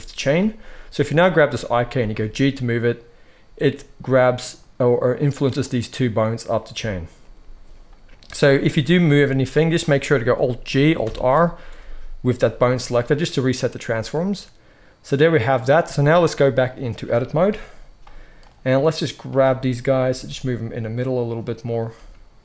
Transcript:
the chain. So if you now grab this IK and you go G to move it, it grabs or influences these 2 bones up the chain. So if you do move anything, just make sure to go Alt G, Alt R with that bone selected just to reset the transforms. So there we have that. So now let's go back into edit mode and let's just grab these guys, just move them in the middle a little bit more.